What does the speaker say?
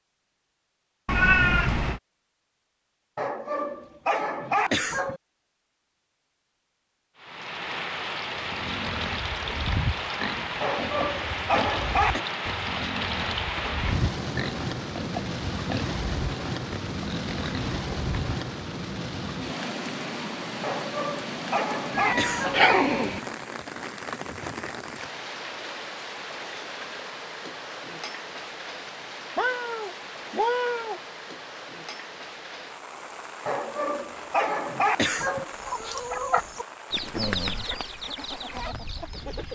(no speech)